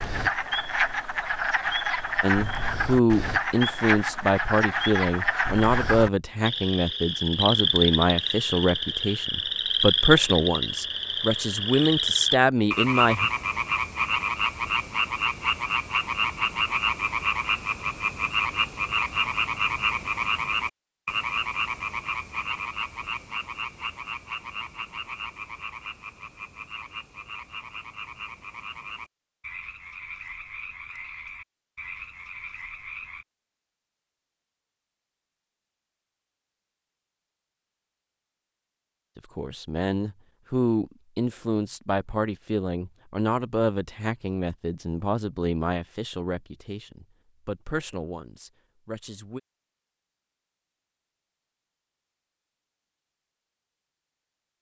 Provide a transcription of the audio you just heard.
And who, influenced by party feeling, are not above attacking methods and possibly my official reputation, but personal ones, wretches willing to stab me in my... Of course, men who, influenced by party feeling, are not above attacking methods and possibly my official reputation, but personal ones, wretches